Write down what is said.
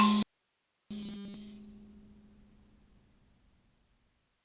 (no speech)